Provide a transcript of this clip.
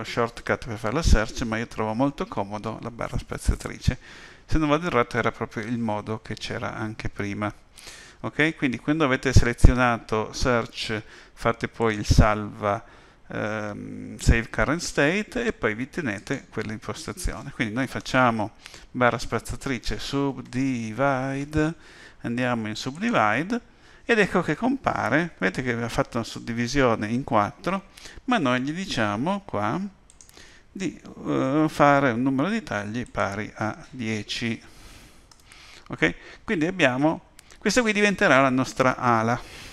shortcut per fare la search, ma io trovo molto comodo la barra spaziatrice. Se non vado errato era proprio il modo che c'era anche prima. Ok, quindi quando avete selezionato search fate poi il salva save current state e poi vi tenete quell'impostazione. Quindi noi facciamo barra spaziatrice subdivide, andiamo in subdivide ed ecco che compare, vedete che ha fatto una suddivisione in 4, ma noi gli diciamo qua di fare un numero di tagli pari a 10. Ok, quindi abbiamo, questa qui diventerà la nostra ala.